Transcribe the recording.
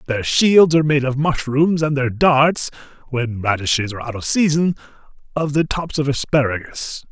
Their shields are made of mushrooms, and their darts, when radishes are out of season, of the tops of asparagus.